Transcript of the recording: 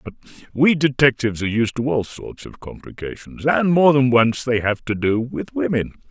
But we detectives are used to all sorts of complications, and more than once they have to do with women.